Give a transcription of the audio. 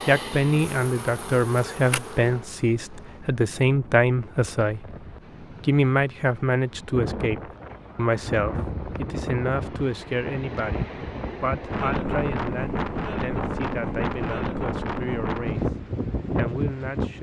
Jack Penny and the doctor must have been seized at the same time as I. Jimmy might have managed to escape. Myself. It is enough to scare anybody, but I'll try and let them see that I belong to a superior race, and will not